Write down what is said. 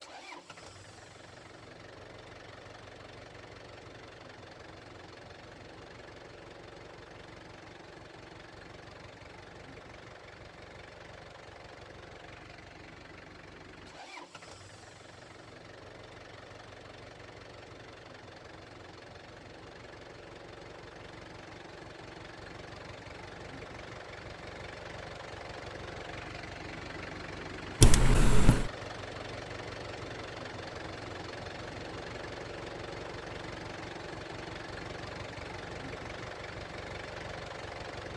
(no speech)